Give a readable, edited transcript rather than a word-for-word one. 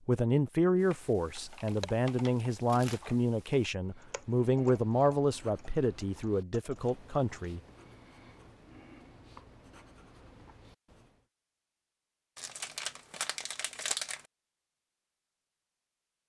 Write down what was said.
with an inferior force and abandoning his lines of communication, moving with a marvelous rapidity through a difficult country.